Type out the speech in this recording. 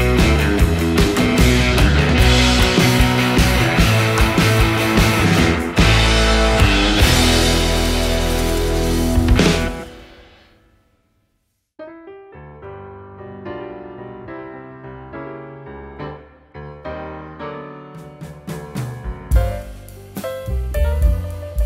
(no speech)